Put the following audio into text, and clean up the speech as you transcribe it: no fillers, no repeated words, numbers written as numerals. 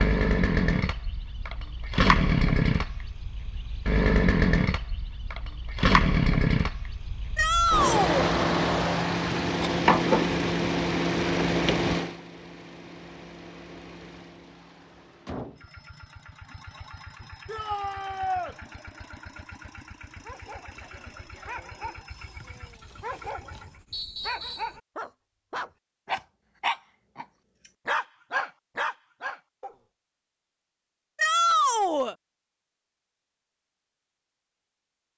No!